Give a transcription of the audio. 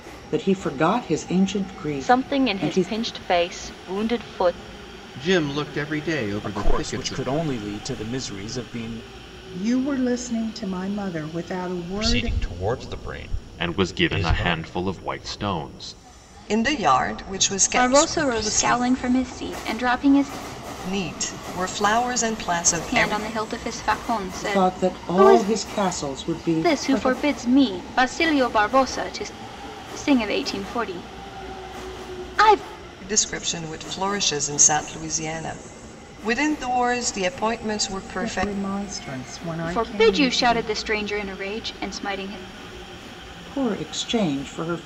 that he forgot his ancient grief. Something in his pinched face, wounded foot. Jim looked every day over the thickets, which could only lead to the miseries of being... You were listening to my mother without a word... Proceeding towards the brain, and was given a handful of white stones. In the yard, which was kept... Barbosa rose scowling from his seat and dropping his... Neat were flowers and plants of hand on the hilt of his facon said... Thought that all his castles would be... This who forbids me, Basilio Barbosa, to sing of 1840. Description with flourishes in St. Louisiana. Within doors, the appointments were perfect. Forbid you, shouted the stranger in a rage, and smiting him. Poor exchange for her